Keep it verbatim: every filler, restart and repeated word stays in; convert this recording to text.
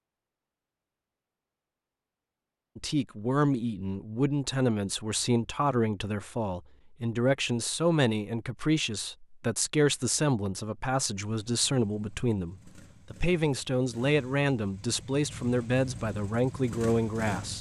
Antique, worm-eaten wooden tenements were seen tottering to their fall, in directions so many and capricious that scarce the semblance of a passage was discernible between them. The paving stones lay at random, displaced from their beds by the rankly growing grass.